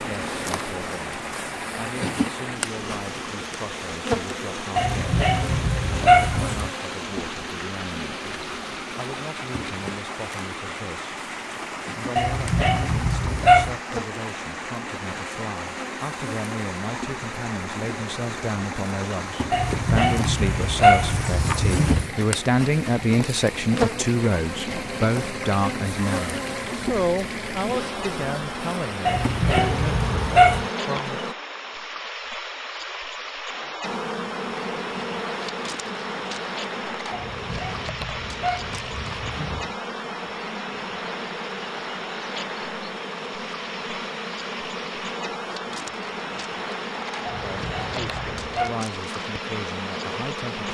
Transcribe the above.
Yes, my poor boy. I mean, as soon as you arrived at these crossroads, you were dropped off there. I took my last cup of water to the animal. I would not leave him on this bottomless abyss. And on the other hand, an instinct of self-preservation prompted me to fly. After their meal, my two companions laid themselves down upon their rugs, found in sleep a solace for their fatigue. We were standing at the intersection of two roads, both dark and narrow. So, Alice began telling me arises the conclusion that the high temperature